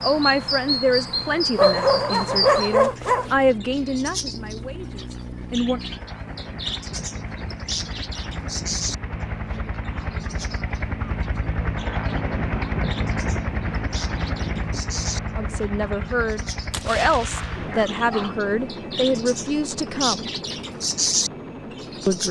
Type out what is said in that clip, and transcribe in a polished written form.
Oh, my friend, there is plenty than that, answered Peter. I have gained enough in my wages, and what... Dogs had never heard, or else, that having heard, they had refused to come.